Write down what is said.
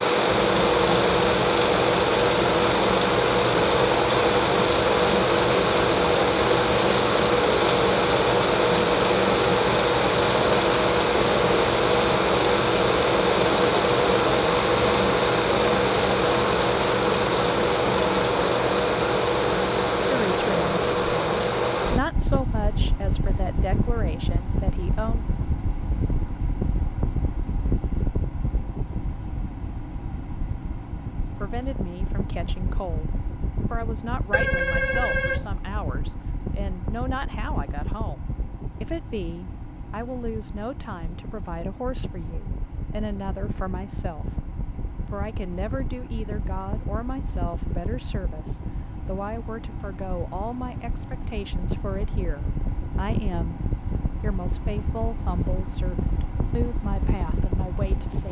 Not so much as for that declaration that he owned. Prevented me from catching cold, for I was not rightly myself for some hours, and know not how I got home. If it be, I will lose no time to provide a horse for you, and another for myself, for I can never do either God or myself better service, though I were to forego all my expectations for it here. I am your most faithful, humble servant. Smooth my path and my way to safety.